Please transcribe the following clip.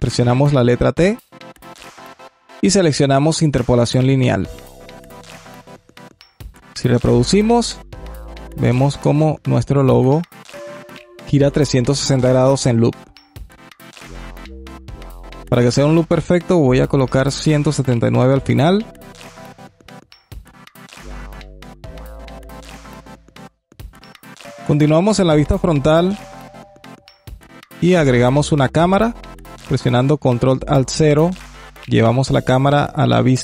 Presionamos la letra T y seleccionamos interpolación lineal. Si reproducimos, vemos como nuestro logo gira 360 grados en loop. Para que sea un loop perfecto voy a colocar 179 al final. Continuamos en la vista frontal y agregamos una cámara. Presionando Control Alt 0, llevamos la cámara a la vista